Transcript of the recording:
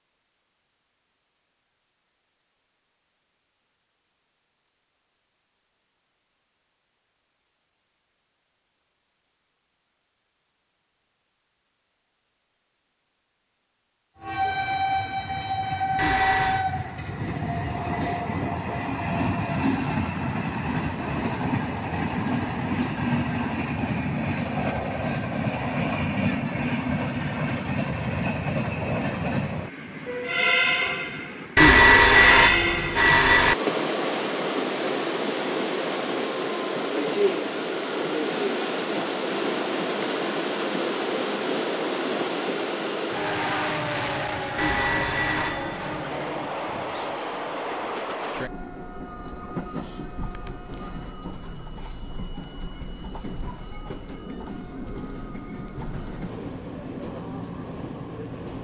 (no speech)